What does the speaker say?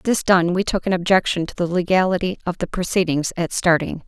This done, we took an objection to the legality of the proceedings at starting.